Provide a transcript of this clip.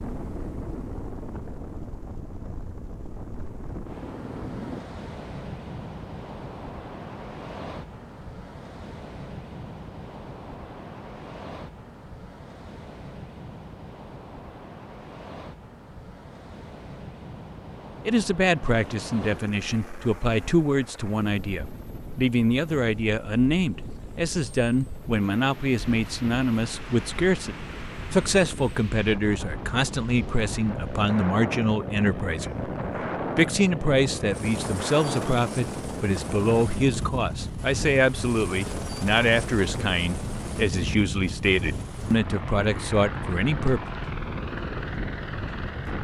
It is a bad practice in definition to apply two words to one idea, leaving the other idea unnamed, as is done when monopoly is made synonymous with scarcity. Successful competitors are constantly pressing upon the marginal enterpriser, fixing a price that leaves themselves a profit but is below his cost. I say absolutely, not after his kind, as is usually stated. Of products sought for any purpose.